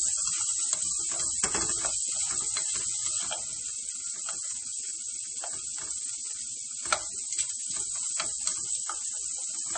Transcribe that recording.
(no speech)